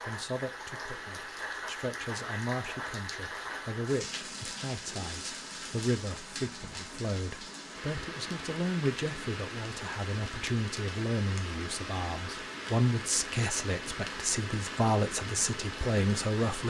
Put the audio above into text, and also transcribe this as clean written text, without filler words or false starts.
from Southwark to Putney stretches a marshy country over which, at high tide, the river frequently flowed. But it was not alone with Geoffrey that Walter had an opportunity of learning the use of arms. One would scarcely expect to see these varlets of the city playing so roughly.